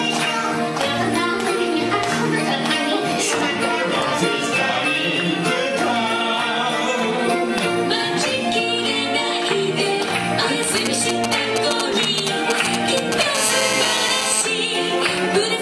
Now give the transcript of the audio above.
(no speech)